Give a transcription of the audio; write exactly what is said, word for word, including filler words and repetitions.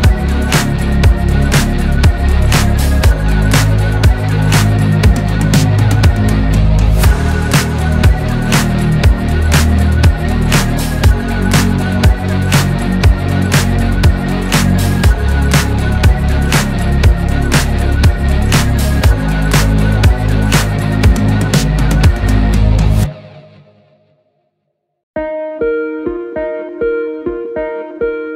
(no speech)